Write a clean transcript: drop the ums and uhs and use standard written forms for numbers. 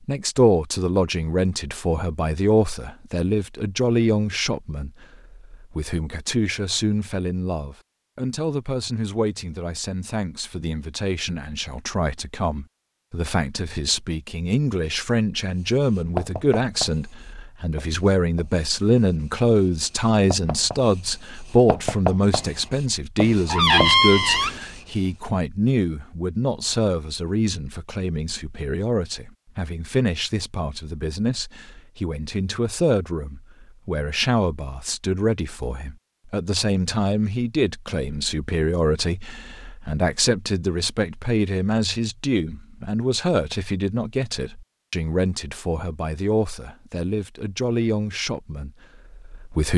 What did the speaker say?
Next door to the lodging rented for her by the author, there lived a jolly young shopman, with whom Katusha soon fell in love. And tell the person who's waiting that I send thanks for the invitation and shall try to come. The fact of his speaking English, French and German with a good accent, and of his wearing the best linen, clothes, ties and studs, bought from the most expensive dealers in these goods, he quite knew would not serve as a reason for claiming superiority. Having finished this part of the business, he went into a third room, where a shower bath stood ready for him. At the same time he did claim superiority, and accepted the respect paid him as his due, and was hurt if he did not get it. Rented for her by the author, there lived a jolly young shopman, with whom